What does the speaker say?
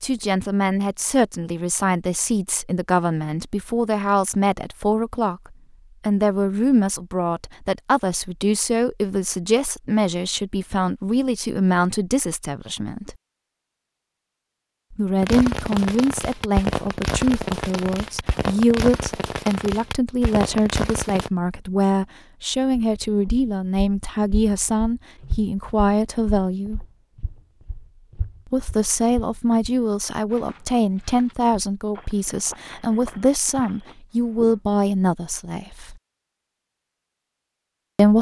2 gentlemen had certainly resigned their seats in the government before the House met at 4 o'clock, and there were rumors abroad that others would do so if the suggested measures should be found really to amount to disestablishment. Noureddin, convinced at length of the truth of her words, yielded and reluctantly led her to the slave market where, showing her to a dealer named Hagi Hassan, he inquired her value. "With the sale of my jewels I will obtain 10,000 gold pieces, and with this sum you will buy another slave."